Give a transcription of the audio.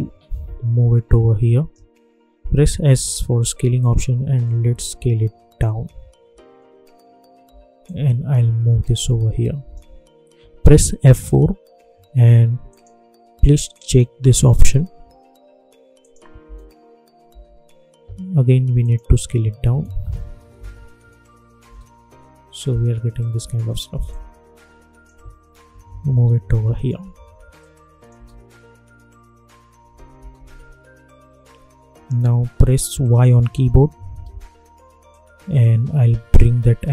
move it over here. Press S for scaling option and let's scale it down. And I'll move this over here. Press F4 and please check this option. Again we need to scale it down. So we are getting this kind of stuff. Move it over here. Now press Y on keyboard and I'll bring that